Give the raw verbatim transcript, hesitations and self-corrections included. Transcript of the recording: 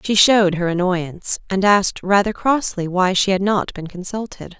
She showed her annoyance and asked rather crossly why she had not been consulted.